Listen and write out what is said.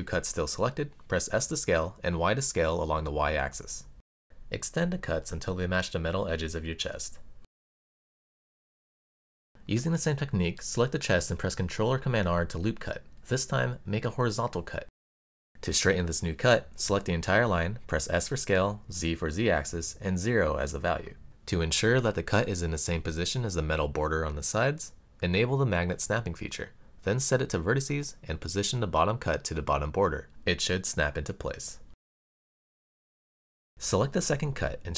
Cut still selected, press S to scale and Y to scale along the Y axis. Extend the cuts until they match the metal edges of your chest. Using the same technique, select the chest and press Ctrl or Command R to loop cut. This time, make a horizontal cut. To straighten this new cut, select the entire line, press S for scale, Z for Z axis, and 0 as the value. To ensure that the cut is in the same position as the metal border on the sides, enable the magnet snapping feature. Then set it to vertices and position the bottom cut to the bottom border. It should snap into place. Select the second cut and